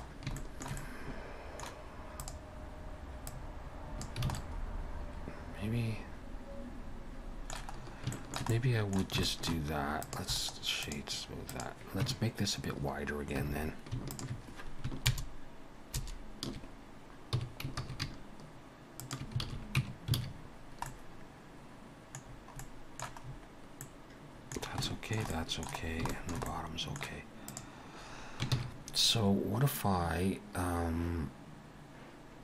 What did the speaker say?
Maybe I would just do that. Let's shade smooth that. Let's make this a bit wider again then. That's okay, and the bottom's okay. So what if I